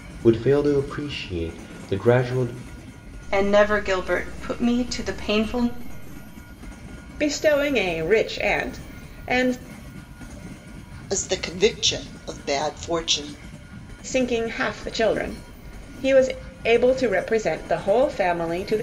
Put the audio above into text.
would fail to appreciate the gradual... And never, Gilbert, put me to the painful... bestowing a rich aunt, and... as the conviction of bad fortune. Sinking half the children. He was able to represent the whole family to